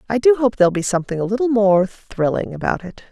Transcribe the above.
I do hope there'll be something a little more thrilling about it.